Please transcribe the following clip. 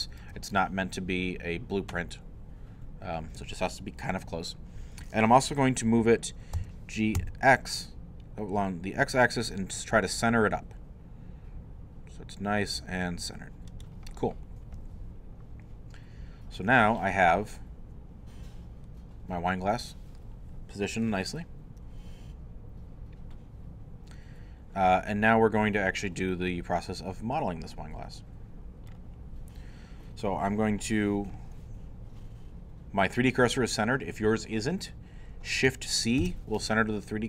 It's not meant to be a blueprint, so it just has to be kind of close. And I'm also going to move it GX along the x-axis and just try to center it up. So it's nice and centered. Cool. So now I have my wine glass positioned nicely. And now we're going to actually do the process of modeling this wine glass. So I'm going to, my 3D cursor is centered. If yours isn't, Shift-C will center to the 3D